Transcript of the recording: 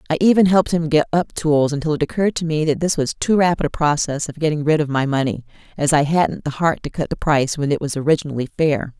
I even helped him get up tools until it occurred to me that this was too rapid a process of getting rid of my money, as I hadn't the heart to cut the price when it was originally fair.